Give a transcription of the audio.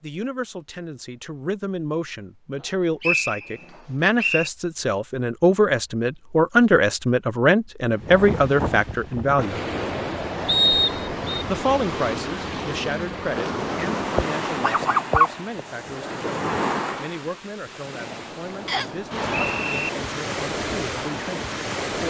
The universal tendency to rhythm and motion, material or psychic, manifests itself in an overestimate or underestimate of rent and of every other factor in value. The falling prices, the shattered credit, and the financial losses force manufacturers to go. Many workmen are thrown out of employment, and business must begin entering a period of retrenchment.